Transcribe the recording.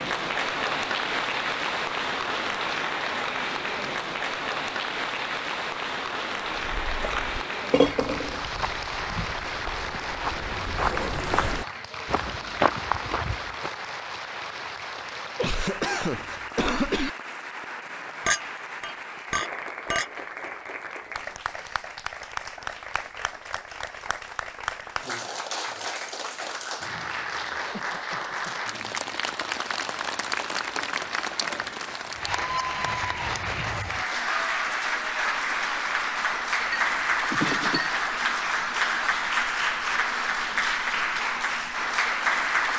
(no speech)